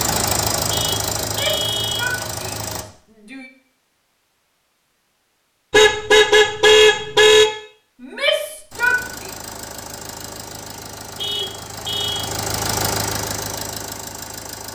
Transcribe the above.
(no speech)